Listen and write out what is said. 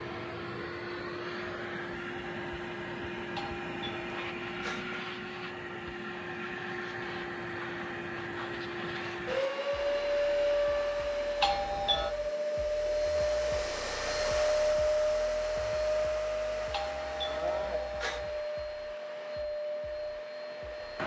(no speech)